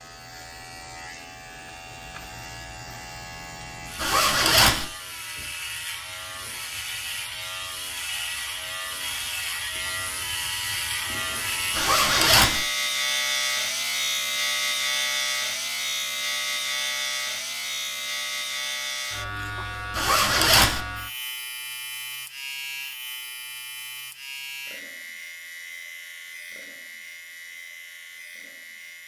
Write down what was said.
(no speech)